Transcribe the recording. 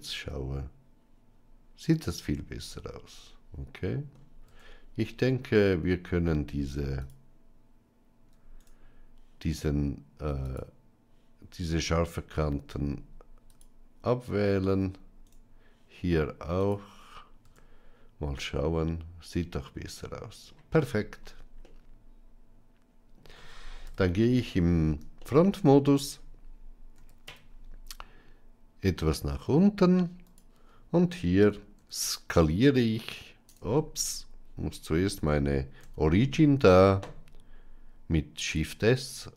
schaue, sieht das viel besser aus. Okay? Ich denke, wir können diese scharfe Kanten abwählen. Hier auch. Mal schauen. Sieht doch besser aus. Perfekt. Dann gehe ich im Frontmodus etwas nach unten und hier skaliere ich. Ups, muss zuerst meine Origin da mit Shift S